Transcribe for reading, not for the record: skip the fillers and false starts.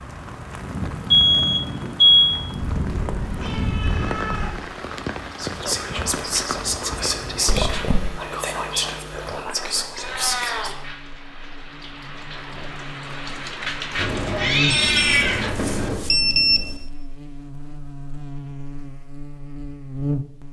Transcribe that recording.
(no speech)